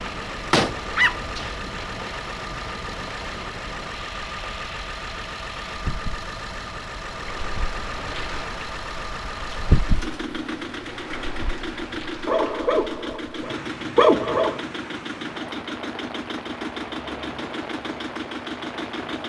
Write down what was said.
(no speech)